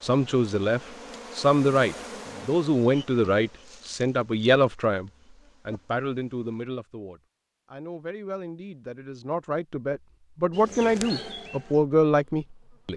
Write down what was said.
Some chose the left, some the right. Those who went to the right sent up a yell of triumph and paddled into the middle of the ward. I know very well indeed that it is not right to bet, but what can I do? A poor girl like me.